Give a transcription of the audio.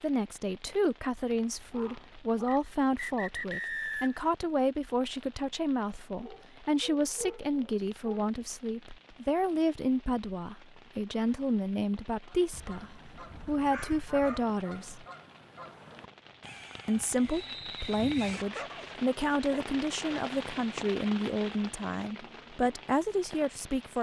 The next day too, Catherine's food was all found fault with, and caught away before she could touch a mouthful, and she was sick and giddy for want of sleep. There lived in Padua a gentleman named Baptista, who had 2 fair daughters. In simple, plain language, an account of the condition of the country in the olden time. But as it is here to speak for